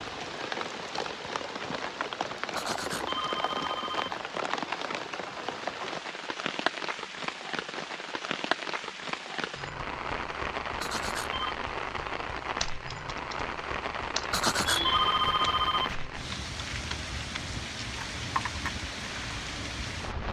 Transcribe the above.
(no speech)